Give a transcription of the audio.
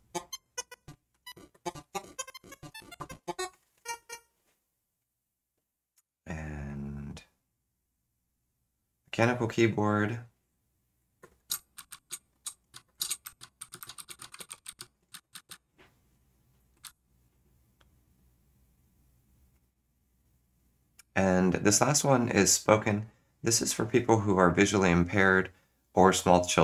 And mechanical keyboard. And this last one is spoken. This is for people who are visually impaired or small children.